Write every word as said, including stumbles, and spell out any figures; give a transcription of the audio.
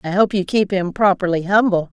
I hope you keep him properly humble.